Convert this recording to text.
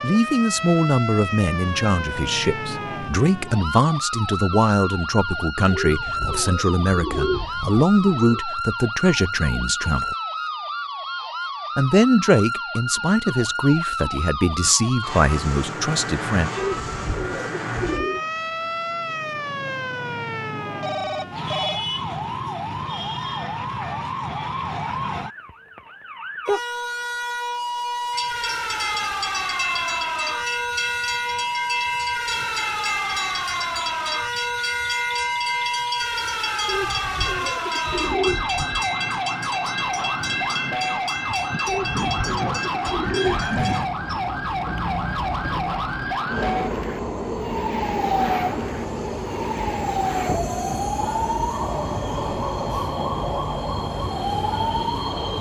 Leaving a small number of men in charge of his ships, Drake advanced into the wild and tropical country of Central America along the route that the treasure trains travel. And then Drake, in spite of his grief that he had been deceived by his most trusted friend,